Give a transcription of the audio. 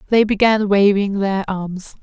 They began waving their arms.